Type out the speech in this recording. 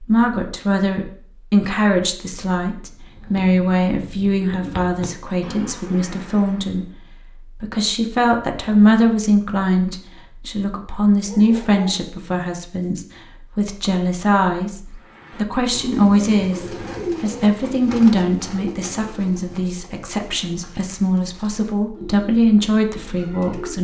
Margaret rather encouraged the slight, merry way of viewing her father's acquaintance with Mr. Thornton, because she felt that her mother was inclined to look upon this new friendship of her husband's with jealous eyes. The question always is, has everything been done to make the sufferings of these exceptions as small as possible? W enjoyed the free walks and